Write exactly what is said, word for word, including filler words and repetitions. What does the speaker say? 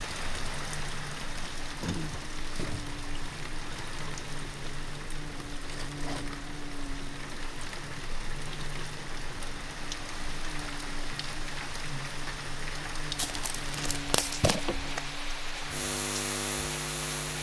(no speech)